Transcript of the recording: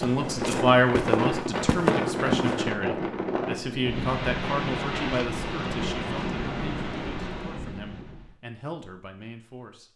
And looks at the flyer with the most determined expression of charity, as if he had caught that cardinal virtue by the skirt as she felt that her pain from him, and held her by main force.